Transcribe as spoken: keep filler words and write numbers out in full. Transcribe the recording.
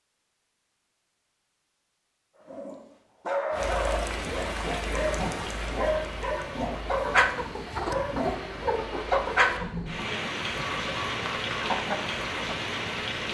(no speech)